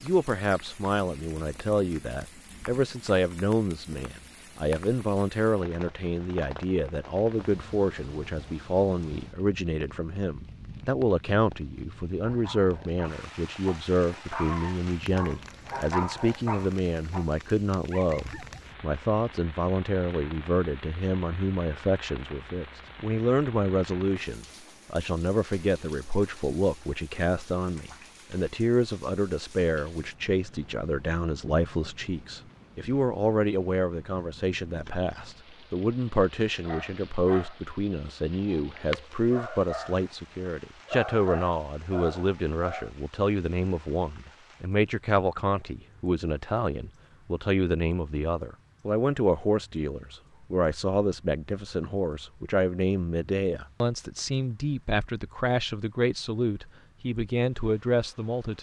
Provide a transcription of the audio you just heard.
You will perhaps smile at me when I tell you that, ever since I have known this man, I have involuntarily entertained the idea that all the good fortune which has befallen me originated from him. That will account to you for the unreserved manner which you observed between me and Eugenie, as in speaking of the man whom I could not love, my thoughts involuntarily reverted to him on whom my affections were fixed. When he learned my resolution, I shall never forget the reproachful look which he cast on me, and the tears of utter despair which chased each other down his lifeless cheeks. If you are already aware of the conversation that passed, the wooden partition which interposed between us and you has proved but a slight security. Chateau Renaud, who has lived in Russia, will tell you the name of one, and Major Cavalcanti, who is an Italian, will tell you the name of the other. Well, I went to a horse dealer's, where I saw this magnificent horse, which I have named Medea. Once that seemed deep after the crash of the great salute, he began to address the multitude.